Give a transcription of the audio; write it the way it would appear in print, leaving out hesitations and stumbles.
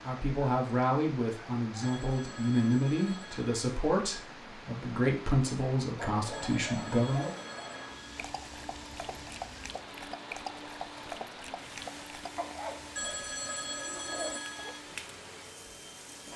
Our people have rallied with unexampled unanimity to the support of the great principles of constitutional government.